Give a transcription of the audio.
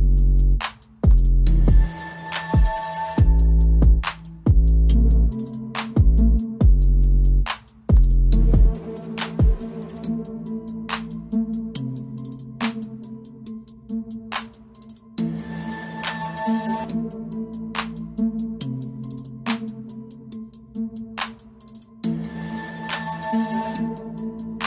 (no speech)